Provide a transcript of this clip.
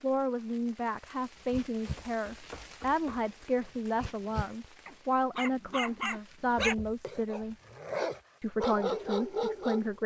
Laura was leaning back, half fainting with terror. Adelheid scarcely less alarmed, while Enna clung to her, sobbing most bitterly. "You for telling the truth!" exclaimed her